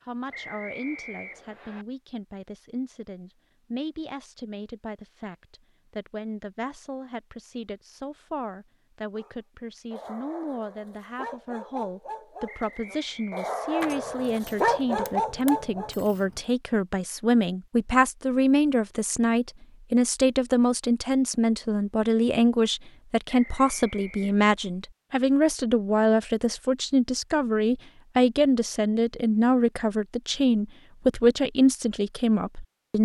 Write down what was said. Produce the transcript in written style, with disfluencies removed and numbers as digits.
How much our intellects had been weakened by this incident may be estimated by the fact that when the vessel had proceeded so far that we could perceive no more than the half of her hull, the proposition was seriously entertained of attempting to overtake her by swimming. We passed the remainder of this night in a state of the most intense mental and bodily anguish that can possibly be imagined. Having rested a while after this fortunate discovery, I again descended and now recovered the chain, with which I instantly came up.